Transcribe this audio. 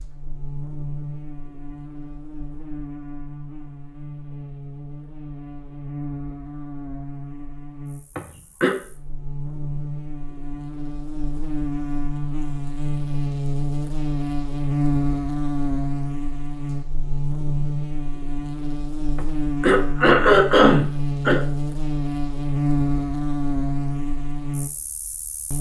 (no speech)